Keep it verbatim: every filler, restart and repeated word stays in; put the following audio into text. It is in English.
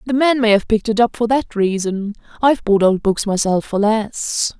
The man may have picked it up for that reason. I've bought old books myself for less.